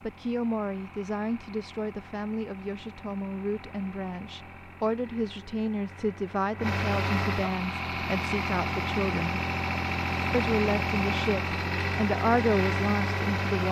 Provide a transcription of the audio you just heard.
But Kiyomori, desiring to destroy the family of Yoshitomo root and branch, ordered his retainers to divide themselves into bands and seek out the children. Others were left in the ship, and the Argo was launched into the water.